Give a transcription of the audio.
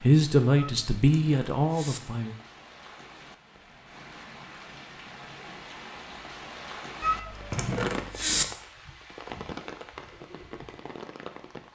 His delight is to be at all the fire.